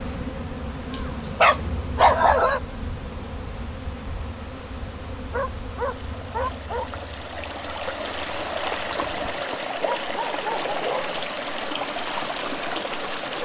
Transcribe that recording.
(no speech)